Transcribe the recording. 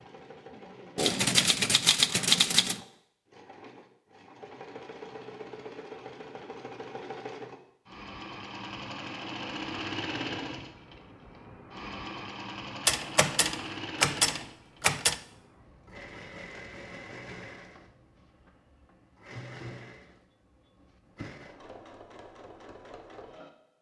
(no speech)